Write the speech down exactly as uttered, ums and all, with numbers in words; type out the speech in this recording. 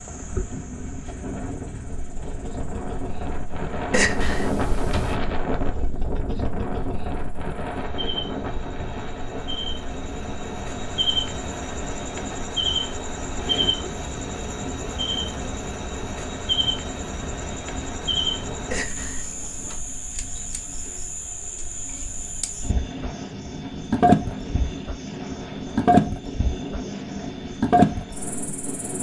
(no speech)